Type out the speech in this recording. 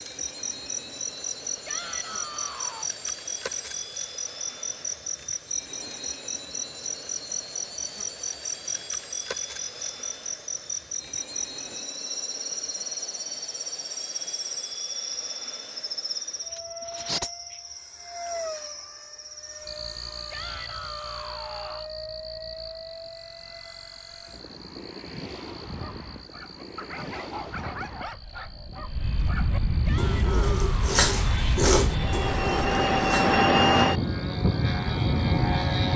(no speech)